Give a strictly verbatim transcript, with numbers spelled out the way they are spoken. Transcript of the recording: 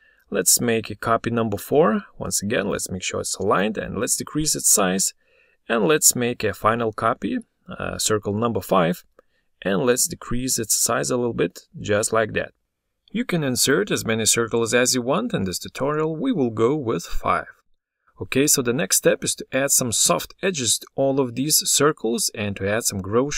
Let's make a copy number four. Once again, let's make sure it's aligned and let's decrease its size. And let's make a final copy, uh, circle number five, and let's decrease its size a little bit, just like that. You can insert as many circles as you want. In this tutorial, we will go with five. Okay, so the next step is to add some soft edges to all of these circles and to add some grow